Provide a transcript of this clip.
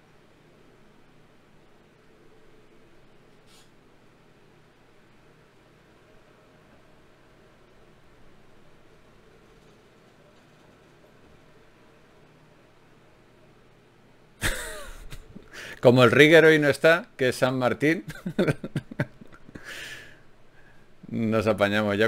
Como el Rigger hoy no está, que es San Martín, nos apañamos ya.